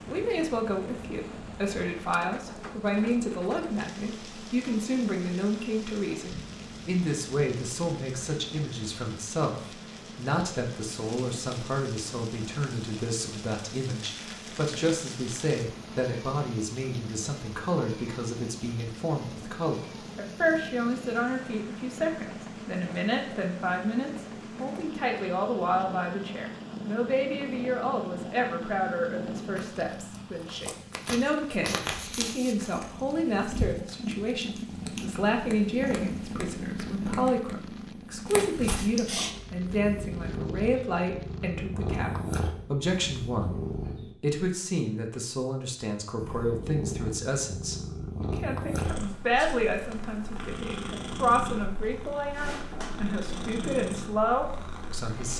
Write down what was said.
We may as well go with you, asserted Files, for by means of the love magnet, you can soon bring the Gnome King to reason. In this way, the soul makes such images from itself. Not that the soul or some part of the soul be turned into this or that image, but just as we say that a body is made into something colored because of its being informed with color. At first, she only stood on her feet for a few seconds, then a minute, then 5 minutes, holding tightly all the while by the chair. No baby of a year old was ever prouder of his first steps than she. The Gnome King, thinking himself wholly master of the situation, was laughing and jeering at his prisoners when Polychrome, exquisitely beautiful and dancing like a ray of light, entered the cavern. Objection 1. It would seem that the soul understands corporeal things through its essence. You can't think how badly I sometimes forget how cross and ungrateful I am, and how stupid and slow. On his